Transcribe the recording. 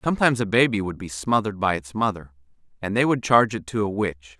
Sometimes a baby would be smothered by its mother, and they would charge it to a witch.